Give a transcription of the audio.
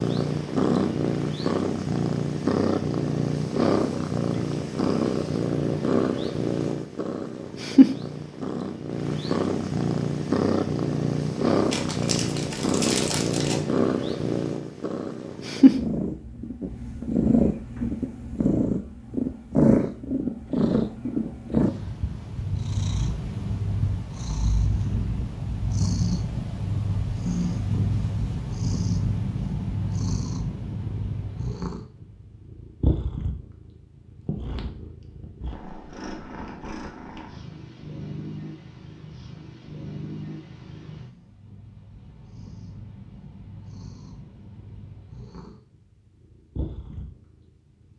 (no speech)